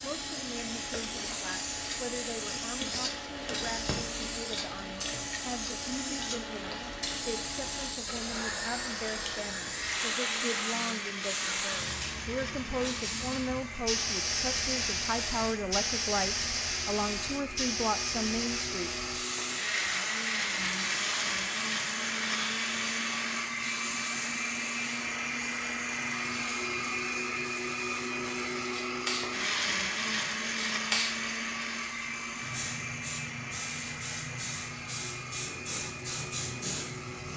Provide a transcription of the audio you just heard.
mostly men who came to the flat, whether they were army officers or graduates who hated the army, had the easy thinking, the acceptance of women without embarrassed banners, for which he had long been necessary. They were composed of ornamental posts with clusters of high-powered electric lights along 2 or 3 blocks on Main Street.